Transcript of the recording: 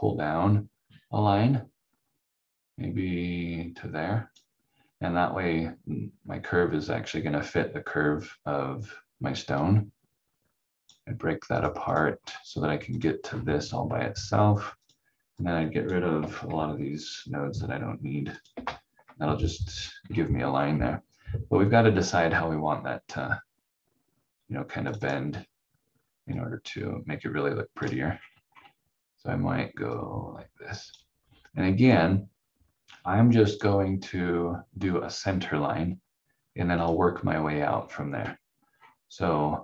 pull down a line, maybe to there. And that way my curve is actually going to fit the curve of my stone. I break that apart so that I can get to this all by itself. And then I'd get rid of a lot of these nodes that I don't need. That'll just give me a line there. But we've got to decide how we want that to, you know, kind of bend in order to make it really look prettier. So I might go like this. And again, I'm just going to do a center line, and then I'll work my way out from there. So